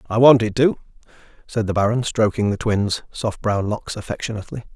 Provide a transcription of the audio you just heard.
"I wanted to," said the Baron, stroking the twins' soft brown locks affectionately.